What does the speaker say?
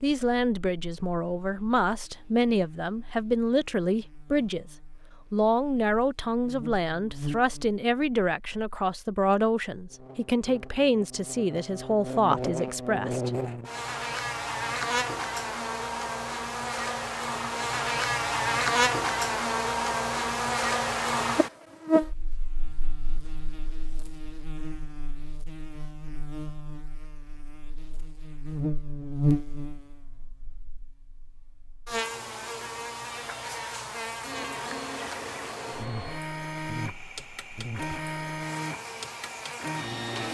These land bridges, moreover, must, many of them, have been literally bridges, long, narrow tongues of land thrust in every direction across the broad oceans. He can take pains to see that his whole thought is expressed.